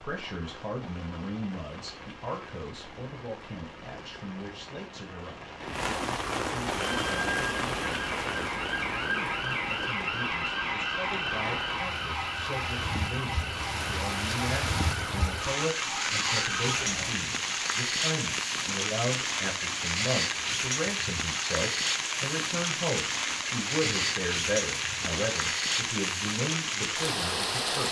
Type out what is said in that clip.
Pressure is hardened in marine muds, the arkose, or the volcanic ash from which slates are derived. Discovered by countless subject invasions, the Armeniac, Anatolia, and Cappadocian kings. The Chinese were allowed, after some months, to ransom himself and return home. He would have fared better, however, if he had remained the prisoner of the Turks.